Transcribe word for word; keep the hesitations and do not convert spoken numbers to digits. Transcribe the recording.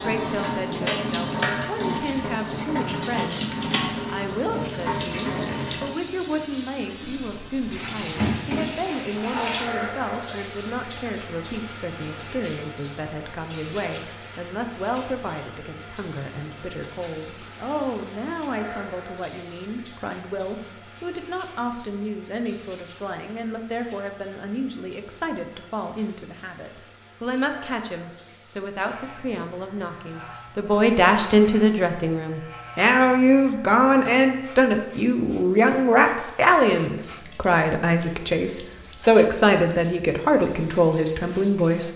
Rachel said to herself, one can't have too many friends. I will, said she, but with your wooden legs you will soon be tired. He had been a normal sort himself, and would not care to repeat certain experiences that had come his way, unless well provided against hunger and bitter cold. Oh, now I tumble to what you mean, cried Will, who did not often use any sort of slang, and must therefore have been unusually excited to fall into the habit. Well, I must catch him. So without the preamble of knocking, the boy dashed into the dressing room. Now you've gone and done it, you young rapscallions, cried Isaac Chase, so excited that he could hardly control his trembling voice.